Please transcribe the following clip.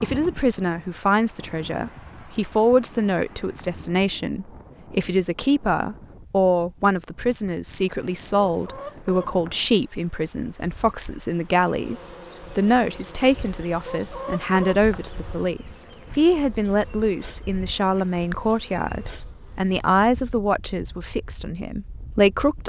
If it is a prisoner who finds the treasure, he forwards the note to its destination. If it is a keeper or one of the prisoners secretly sold, who are called sheep in prisons and foxes in the galleys, the note is taken to the office and handed over to the police. Pierre had been let loose in the Charlemagne courtyard, and the eyes of the watchers were fixed on him. Les Croûtes